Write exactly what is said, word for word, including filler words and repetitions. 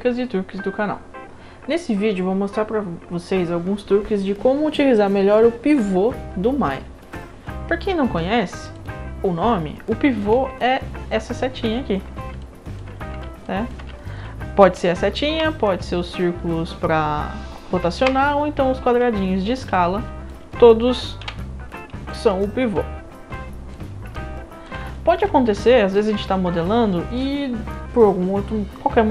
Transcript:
dicas de truques do canal. Nesse vídeo vou mostrar para vocês alguns truques de como utilizar melhor o pivô do Maya. Para quem não conhece o nome, o pivô é essa setinha aqui, né? Pode ser a setinha, pode ser os círculos para rotacionar ou então os quadradinhos de escala, todos são o pivô. Pode acontecer, às vezes a gente está modelando e por algum outro, qualquer